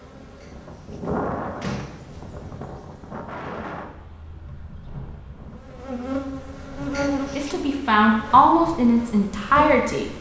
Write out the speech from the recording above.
is to be found almost in its entirety